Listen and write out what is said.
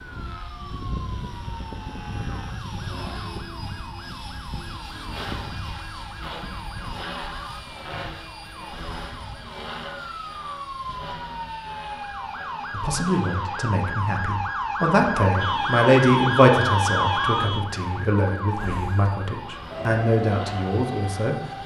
Possibly not to make me happy. On that day, my lady invited herself to a cup of tea alone with me in my cottage, and no doubt to yours also,